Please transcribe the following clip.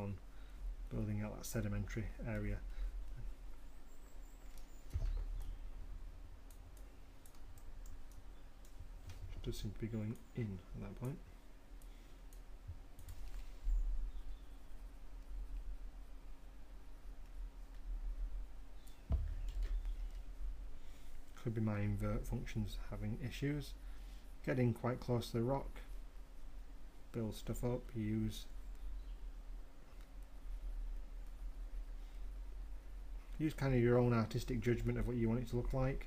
on building out that sedimentary area. It does seem to be going in at that point. Could be my invert functions having issues. Getting quite close to the rock, build stuff up, use kind of your own artistic judgment of what you want it to look like.